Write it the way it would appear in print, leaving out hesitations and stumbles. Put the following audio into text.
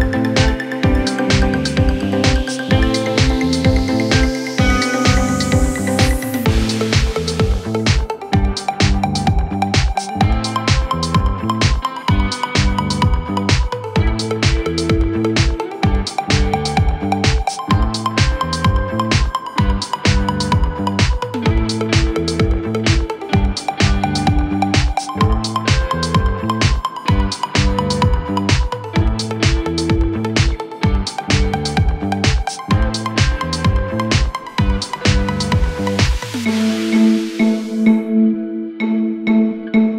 (no speech)